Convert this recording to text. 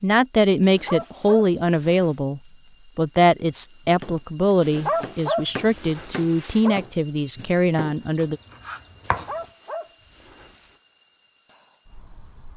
Not that it makes it wholly unavailable, but that its applicability is restricted to routine activities carried on under the